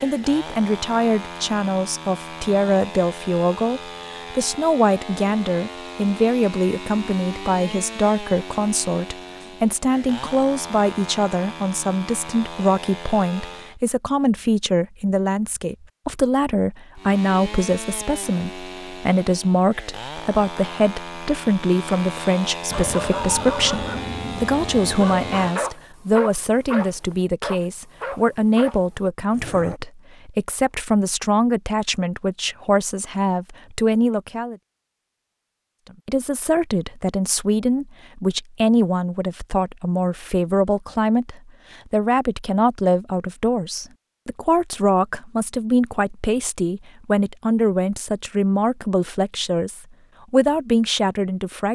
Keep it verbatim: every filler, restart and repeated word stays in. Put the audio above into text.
In the deep and retired channels of Tierra del Fuego, the snow-white gander, invariably accompanied by his darker consort, and standing close by each other on some distant rocky point, is a common feature in the landscape. Of the latter, I now possess a specimen, and it is marked about the head differently from the French-specific description. The Gauchos whom I asked, though asserting this to be the case, were unable to account for it, except from the strong attachment which horses have to any locality. It is asserted that in Sweden, which anyone would have thought a more favorable climate, the rabbit cannot live out of doors. The quartz rock must have been quite pasty when it underwent such remarkable flexures, without being shattered into fragments.